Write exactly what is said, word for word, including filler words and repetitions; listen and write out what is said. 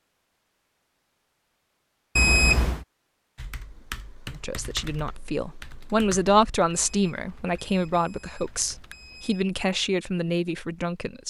that she did not feel. One was a doctor on the steamer when I came abroad with the hoax. He'd been cashiered from the Navy for drunkenness.